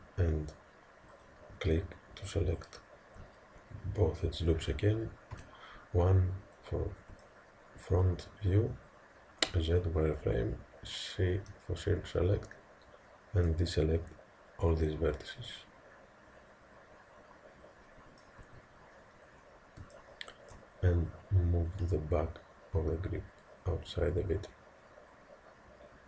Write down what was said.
and click to select both edge loops again, one for front view, Z wireframe, C for circle select, and deselect all these vertices. And move the back of the grip outside a bit.